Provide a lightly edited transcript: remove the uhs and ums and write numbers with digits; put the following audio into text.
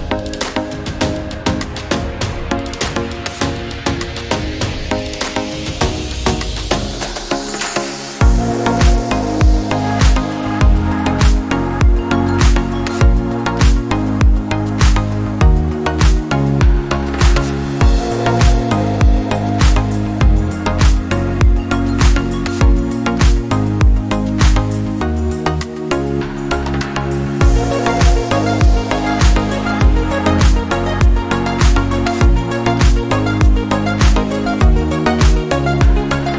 (no speech)